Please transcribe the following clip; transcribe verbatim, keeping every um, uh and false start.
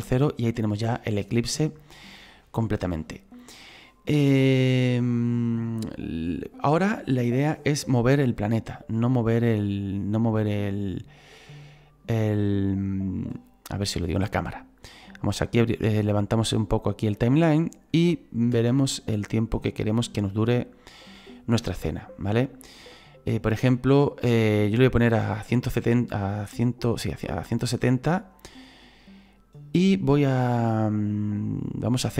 cero y ahí tenemos ya el eclipse completamente. Eh, ahora la idea es mover el planeta, no mover el... No mover el, el a ver si lo digo en la cámara. Vamos aquí, eh, levantamos un poco aquí el timeline y veremos el tiempo que queremos que nos dure nuestra escena, ¿vale? Eh, por ejemplo, eh, yo le voy a poner a ciento setenta, a cien, sí, a ciento setenta y voy a... Vamos a hacer